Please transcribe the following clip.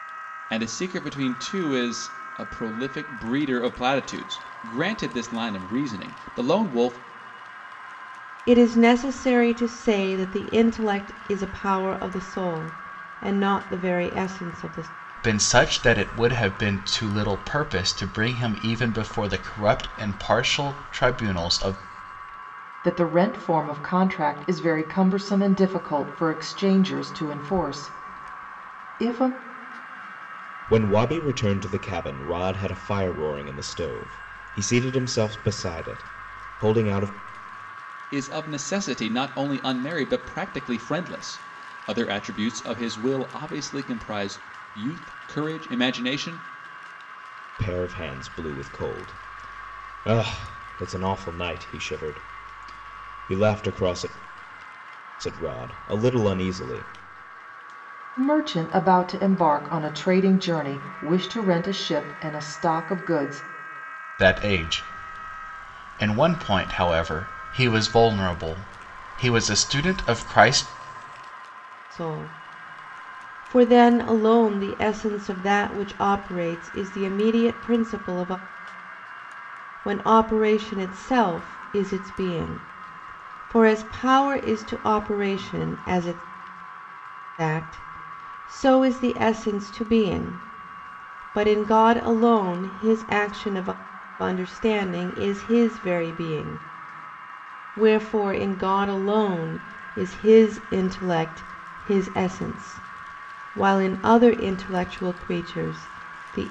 And a secret between two is a prolific breeder of platitudes. Granted this line of reasoning, the lone wolf... It is necessary to say that the intellect is a power of the soul, and not the very essence of the soul. Been such that it would have been to little purpose to bring him even before the corrupt and partial tribunals of... That the rent form of contract is very cumbersome and difficult for exchangers to enforce. When Wabi returned to the cabin, Rod had a fire roaring in the stove. He seated himself beside it, holding out of... is of necessity not only unmarried but practically friendless. Other attributes of his will obviously comprise youth, courage, imagination. A pair of hands blew with cold. Ugh, it's an awful night, he shivered. He laughed across it, said Rod, a little uneasily. A merchant about to embark on a trading journey wished to rent a ship and a stock of goods. That age. In one point, however, he was vulnerable. He was a student of Christ. Soul. For then alone the essence of that which operates is the immediate principle of when operation itself is its being. For as power is to operation as its act, so is the essence to being. But in God alone his action of understanding is his very being. Wherefore in God alone is his intellect his essence, while in other intellectual creatures